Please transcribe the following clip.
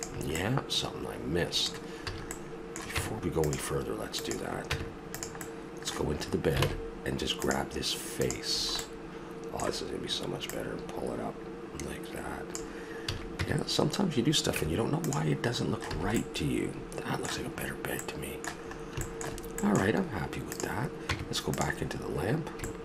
Yeah, something I missed. Before we go any further, let's do that. Let's go into the bed and just grab this face. Oh, this is going to be so much better. Pull it up like that. Yeah, sometimes you do stuff and you don't know why it doesn't look right to you. That looks like a better bed to me. All right, I'm happy with that. Let's go back into the lamp.